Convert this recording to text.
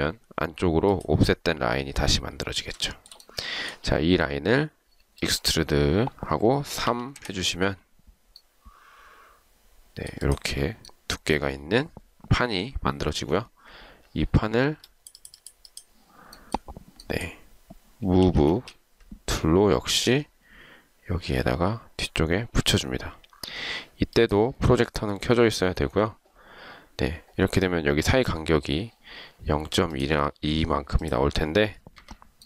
안쪽으로 옵셋된 라인이 다시 만들어지겠죠. 자, 이 라인을 익스트루드 하고 3 해주시면 네, 이렇게 두께가 있는 판이 만들어지고요. 이 판을 네, 무브 툴로 역시 여기에다가 뒤쪽에 붙여줍니다. 이때도 프로젝터는 켜져 있어야 되고요. 네, 이렇게 되면 여기 사이 간격이 0.2만큼이 나올 텐데